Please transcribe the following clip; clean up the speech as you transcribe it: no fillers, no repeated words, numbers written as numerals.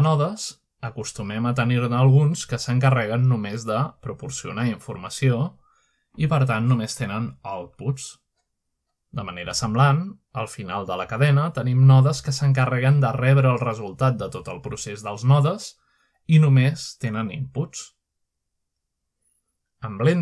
nodes, acostumem a tenir-ne alguns que s'encarreguen només de proporcionar informació i, per tant, només tenen outputs. De manera semblant, al final de la cadena tenim nodes que s'encarreguen de rebre el resultat de tot el procés dels nodes i només tenen inputs. En Blender